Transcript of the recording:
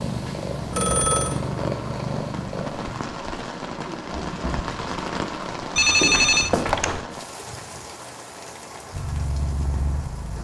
(no speech)